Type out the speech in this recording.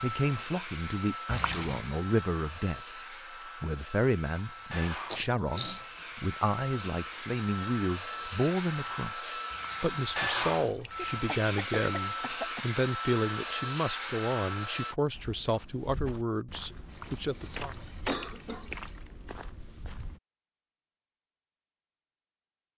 they came flocking to the Acheron, or River of Death, where the ferryman named Charon, with eyes like flaming wheels, bore them across. "But, Mr. Saul," she began again, and then, feeling that she must go on, she forced herself to utter words which at the time